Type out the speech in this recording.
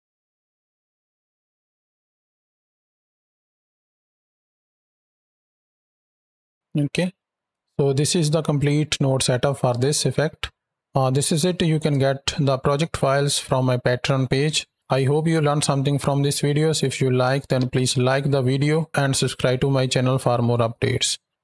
Okay, so this is the complete node setup for this effect. This is it. You can get the project files from my Patreon page. I hope you learned something from this videos. If you like, then please like the video and subscribe to my channel for more updates.